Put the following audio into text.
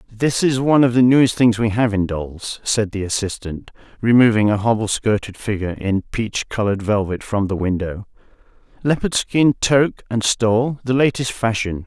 "This is one of the newest things we have in dolls," said the assistant, removing a hobble-skirted figure in peach-coloured velvet from the window. "Leopard skin toque and stole, the latest fashion.